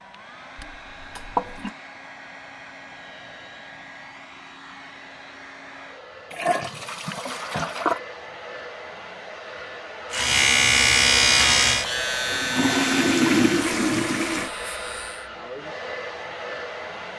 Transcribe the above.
(no speech)